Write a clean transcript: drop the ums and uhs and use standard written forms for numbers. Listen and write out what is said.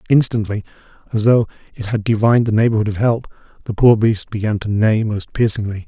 Instantly, as though it had divined the neighbourhood of help, the poor beast began to neigh most piercingly,